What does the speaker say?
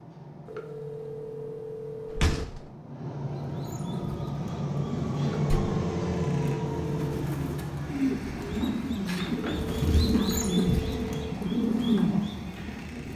(no speech)